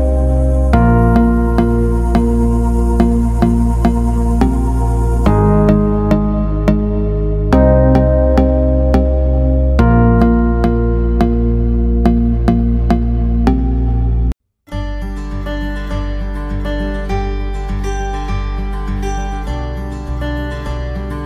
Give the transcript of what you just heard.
(no speech)